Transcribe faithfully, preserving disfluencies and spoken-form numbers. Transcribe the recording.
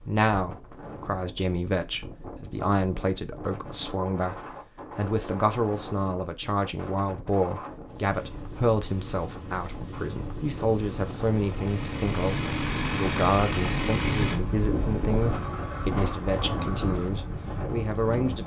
"Now," cries Jamie Vetch, as the iron-plated oak swung back, and with the guttural snarl of a charging wild boar, Gabbett hurled himself out of prison. "You soldiers have so many things to think of. Your guards and sentences and visits and things," Mister Vetch continues. "We have arranged it